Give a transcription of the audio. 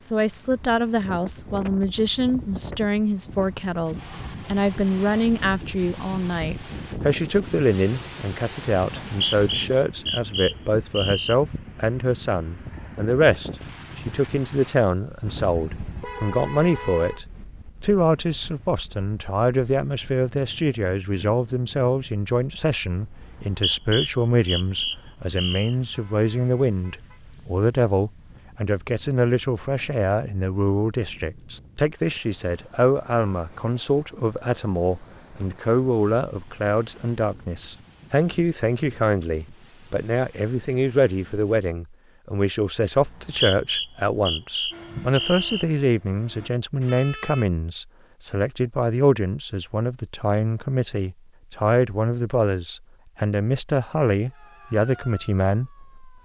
So I slipped out of the house while the magician was stirring his 4 kettles, and I've been running after you all night." Hershey took the linen and cut it out, and sewed shirts out of it both for herself and her son, and the rest she took into the town and sold, and got money for it. 2 artists of Boston, tired of the atmosphere of their studios, resolved themselves in joint session into spiritual mediums, as a means of raising the wind, or the devil, and of getting a little fresh air in the rural districts. "Take this," she said, "O Alma, consort of Atamor, and co-ruler of clouds and darkness. Thank you kindly. But now everything is ready for the wedding, and we shall set off to church at once." On the first of these evenings, a gentleman named Cummins, selected by the audience as one of the tying committee, tied one of the brothers, and a Mr. Hulley, the other committee man,